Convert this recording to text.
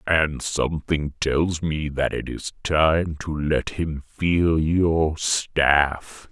and something tells me that it is time to let him feel your staff.